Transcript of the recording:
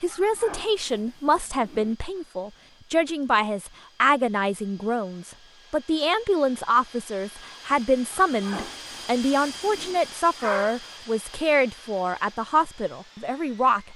His recitation must have been painful, judging by his agonizing groans. But the ambulance officers had been summoned, and the unfortunate sufferer was cared for at the hospital. Every rock